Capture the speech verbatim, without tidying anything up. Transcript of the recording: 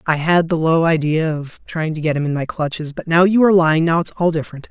I had the low idea of trying to get him in my clutches, but now you are lying. Now it's all different.